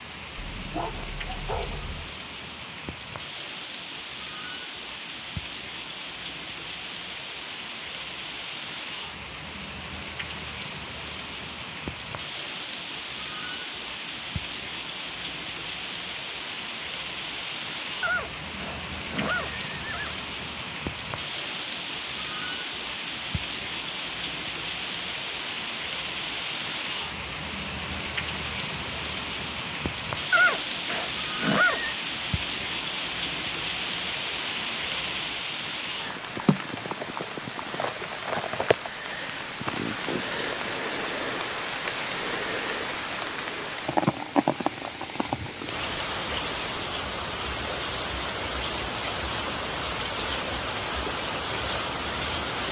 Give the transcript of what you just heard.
(no speech)